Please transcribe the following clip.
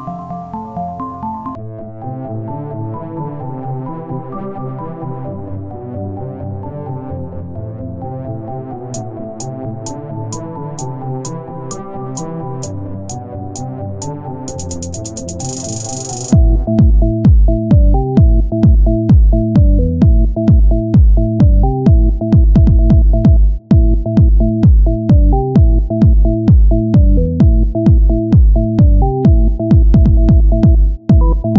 (no speech)